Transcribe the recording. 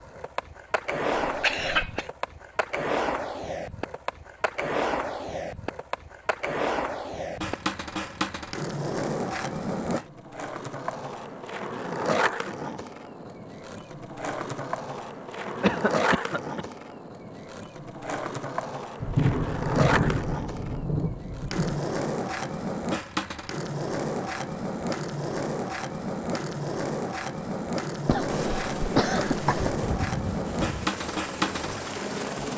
(no speech)